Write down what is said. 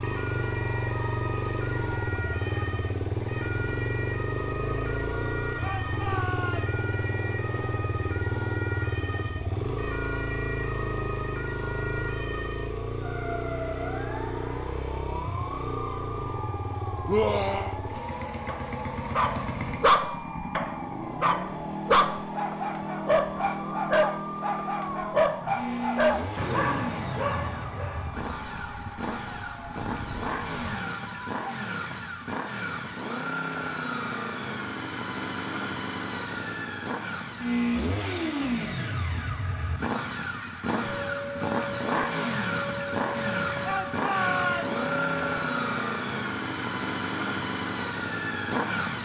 (no speech)